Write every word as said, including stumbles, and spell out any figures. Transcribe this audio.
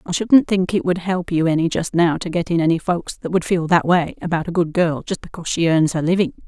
I shouldn't think it would help you any just now to get in any folks that would feel that way about a good girl just because she earns her living.